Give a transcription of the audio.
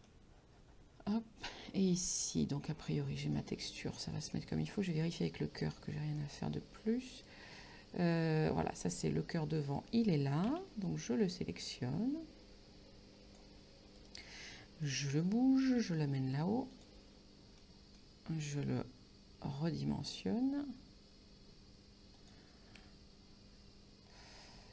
Hop, et ici, donc a priori j'ai ma texture, ça va se mettre comme il faut. Je vais vérifier avec le cœur que j'ai rien à faire de plus. Voilà, ça c'est le cœur devant, il est là, donc je le sélectionne. Je le bouge, je l'amène là-haut. Je le redimensionne.